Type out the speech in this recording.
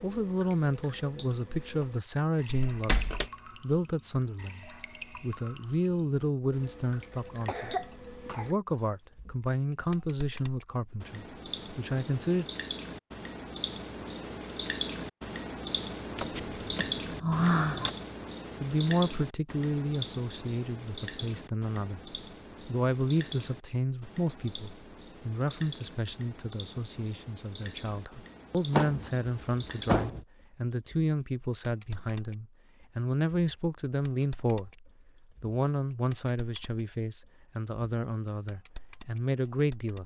Over the little mantel shelf was a picture of the Sarah Jane Lugger, built at Sunderland, with a real little wooden stern stuck onto it. A work of art, combining composition with carpentry, which I considered... could be more particularly associated with a place than another, though I believe this obtains with most people, in reference especially to the associations of their childhood. The old man sat in front to drive, and the two young people sat behind him, and whenever he spoke to them leaned forward, the one on one side of his chubby face and the other on the other, and made a great deal of